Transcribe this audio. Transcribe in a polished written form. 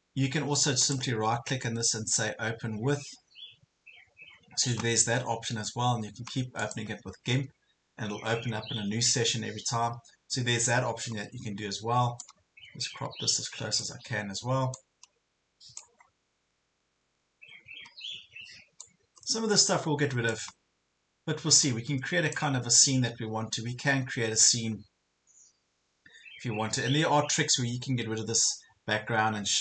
You can also simply right click on this and say open with. So there's that option as well, and you can keep opening it with GIMP and it'll open up in a new session every time. So there's that option that you can do as well. Just crop this as close as I can as well. Some of this stuff we'll get rid of, but we'll see. We can create a kind of a scene that we want to. We can create a scene if you want to. And there are tricks where you can get rid of this background and